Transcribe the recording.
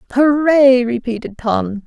"Hooray!" repeated Tom.